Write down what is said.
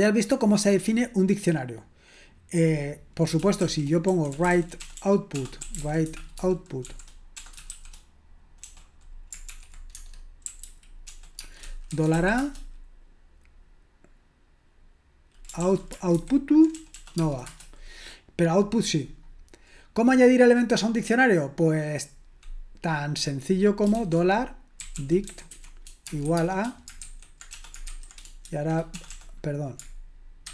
Ya has visto cómo se define un diccionario. Por supuesto, si yo pongo write output, $A, output no va, pero output sí. ¿Cómo añadir elementos a un diccionario? Pues tan sencillo como $dict igual a, y ahora, perdón,